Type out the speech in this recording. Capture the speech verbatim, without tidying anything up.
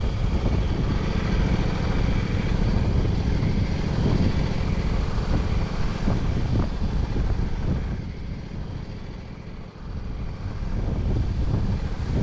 (no speech)